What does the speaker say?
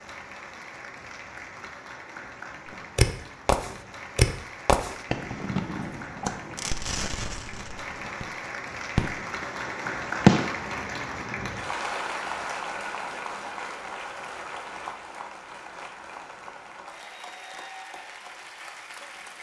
(no speech)